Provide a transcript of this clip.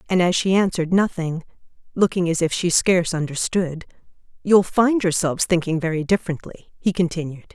and as she answered nothing, looking as if she scarce understood, "You'll find yourselves thinking very differently," he continued.